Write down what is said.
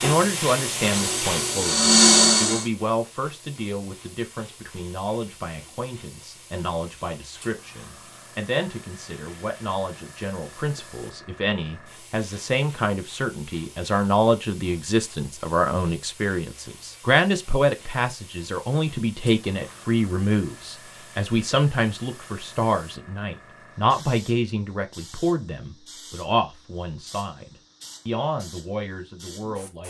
In order to understand this point fully, it will be well first to deal with the difference between knowledge by acquaintance and knowledge by description, and then to consider what knowledge of general principles, if any, has the same kind of certainty as our knowledge of the existence of our own experiences. Grandest poetic passages are only to be taken at free removes, as we sometimes look for stars at night, not by gazing directly toward them, but off one side. Beyond the warriors of the world lie